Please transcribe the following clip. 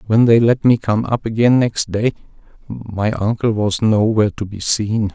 When they let me come up again next day, my uncle was nowhere to be seen.